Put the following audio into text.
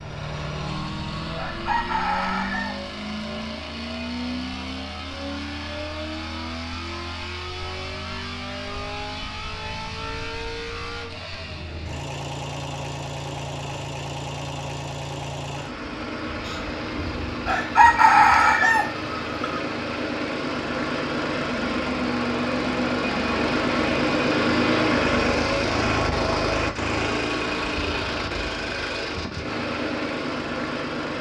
(no speech)